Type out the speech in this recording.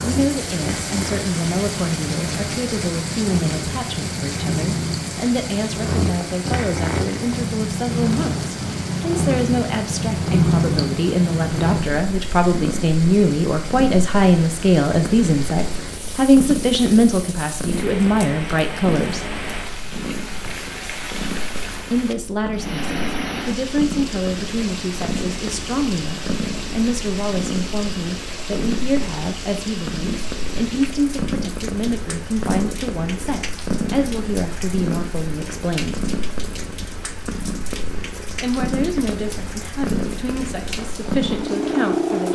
We know that ants and certain lamellicorn beetles are capable of feeling an attachment for each other, and that ants recognize their fellows after an interval of several months. Hence there is no abstract improbability in the Lepidoptera, which probably stand nearly or quite as high in the scale as these insects, having sufficient mental capacity to admire bright colors. In this latter species, the difference in color between the two sexes is strongly marked, and Mr. Wallace informed me that we here have, as he believes, an instance of protective mimicry confined to one sex, as will hereafter be more fully explained. And where there is no difference in habit between the sexes sufficient to account for the